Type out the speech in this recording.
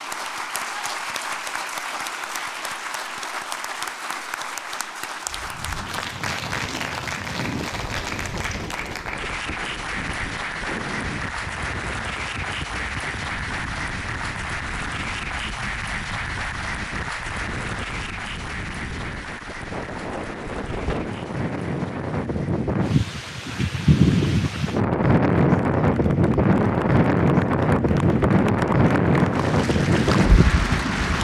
(no speech)